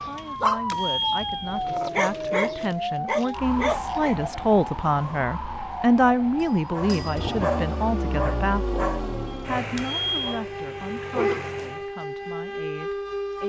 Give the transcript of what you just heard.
Try as I would, I could not distract her attention or gain the slightest hold upon her, and I really believe I should have been altogether baffled, had not the rector unconsciously come to my aid.